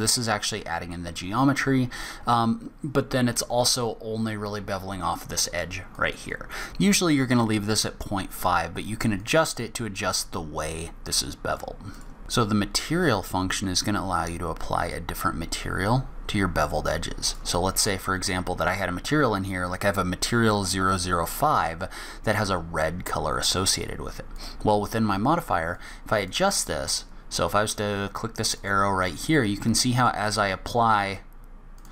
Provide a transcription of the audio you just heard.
This is actually adding in the geometry, but then it's also only really beveling off this edge right here. Usually you're going to leave this at 0.5, but you can adjust it to adjust the way this is beveled. So the material function is going to allow you to apply a different material to your beveled edges. So let's say, for example, that I had a material in here, like I have a material 005 that has a red color associated with it. Well, within my modifier, if I adjust this, so if I was to click this arrow right here, you can see how as I apply